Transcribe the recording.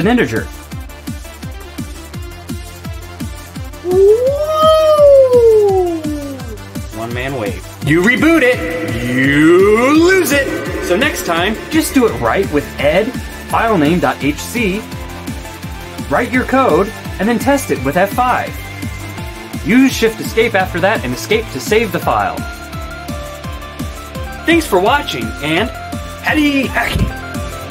an integer. Woo! One man wave. You reboot it, you lose it. So next time, just do it right with ed filename.hc, write your code, and then test it with F5. Use Shift Escape after that and escape to save the file. Thanks for watching, and happy hacking!